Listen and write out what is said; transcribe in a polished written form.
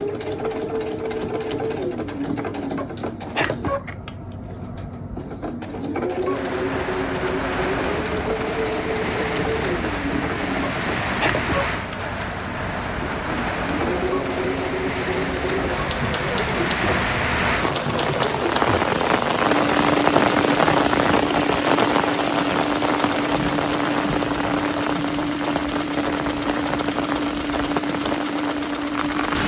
(no speech)